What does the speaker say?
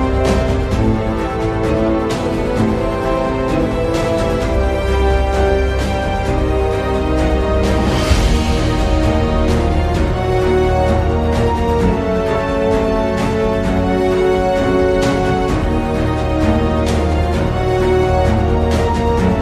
(no speech)